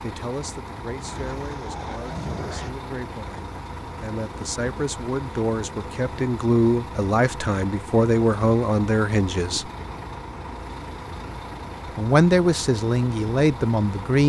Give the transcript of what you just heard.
They tell us that the Great Stairway was carved from the single grapevine, and that the cypress wood doors were kept in glue a lifetime before they were hung on their hinges. And when they were sizzling, he laid them on the green